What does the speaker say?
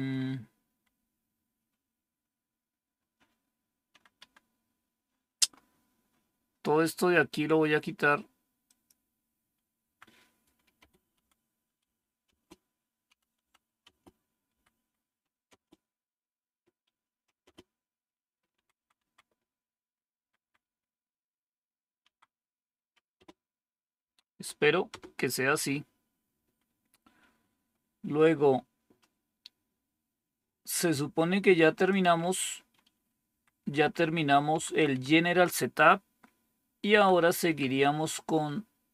Todo esto de aquí lo voy a quitar. Espero que sea así. Luego, se supone que ya terminamos el General Setup y ahora seguiríamos con